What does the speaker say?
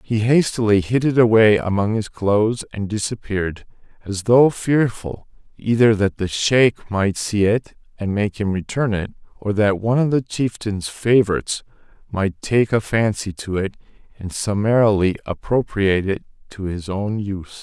He hastily hid it away among his clothes and disappeared, as though fearful either that the sheikh might see it and make him return it, or that one of the chieftain's favorites might take a fancy to it and summarily appropriate it to his own use.